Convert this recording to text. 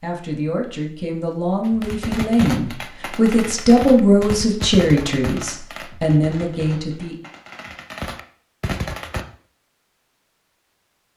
After the orchard came the long leafy lane, with its double rows of cherry trees, and then the gate at the